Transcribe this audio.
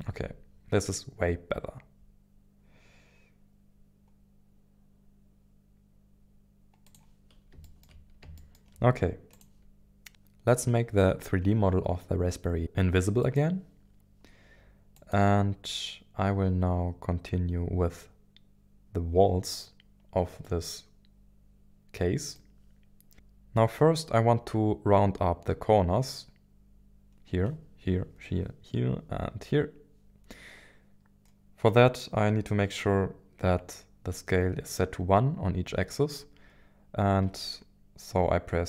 Okay, this is way better. Okay, let's make the 3D model of the Raspberry invisible again. And I will now continue with the walls of this case. Now first I want to round up the corners. Here, here, here, here, and here. For that I need to make sure that the scale is set to 1 on each axis. And so I press